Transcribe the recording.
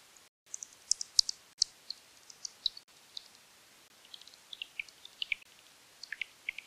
(no speech)